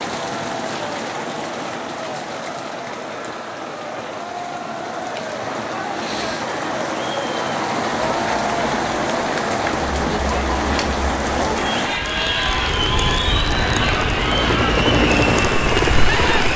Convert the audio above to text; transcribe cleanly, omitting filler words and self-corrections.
(no speech)